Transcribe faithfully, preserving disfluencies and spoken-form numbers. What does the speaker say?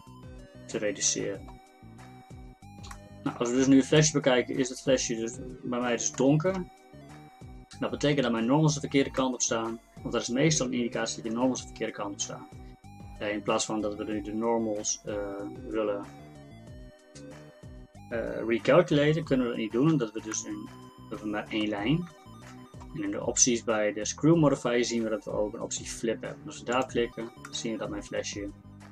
te reduceren. Nou, als we dus nu het flesje bekijken, is het flesje dus bij mij dus donker. Dat betekent dat mijn normals de verkeerde kant op staan. Want dat is meestal een indicatie dat die normals de verkeerde kant op staan. Uh, in plaats van dat we nu de normals uh, willen uh, recalculaten, kunnen we dat niet doen. Omdat we dus een, we hebben maar één lijn. En in de opties bij de screw modifier zien we dat we ook een optie flip hebben. Als we daar klikken, zien we dat mijn flesje